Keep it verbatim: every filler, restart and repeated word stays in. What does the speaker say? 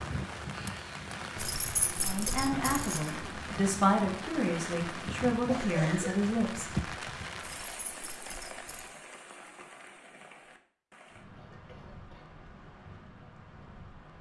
And affable, despite a curiously shriveled appearance of his lips.